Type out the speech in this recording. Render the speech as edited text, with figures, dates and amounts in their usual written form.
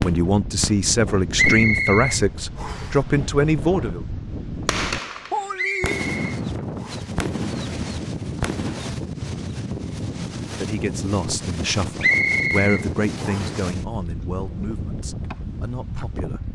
When you want to see several extreme thoracics, drop into any vaudeville. But he gets lost in the shuffle, aware of the great things going on in world movements are not popular.